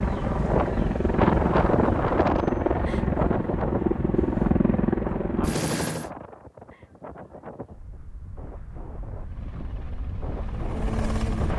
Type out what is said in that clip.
(no speech)